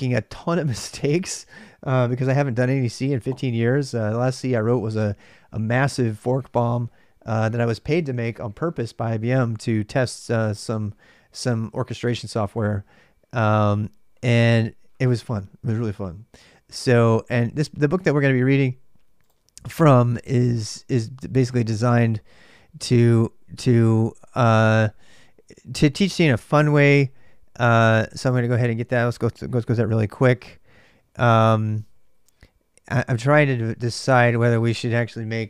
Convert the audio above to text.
making a ton of mistakes because I haven't done any C in 15 years. The last C I wrote was a massive fork bomb that I was paid to make on purpose by IBM to test some orchestration software, and it was fun. It was really fun. So, and the book that we're going to be reading from is basically designed to teach you in a fun way. So I'm going to go ahead and get that. Let's go through that really quick. I'm trying to decide whether we should actually make